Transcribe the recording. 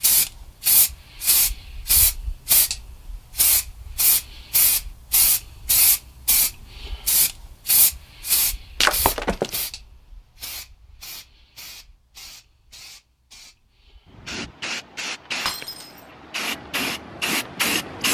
(no speech)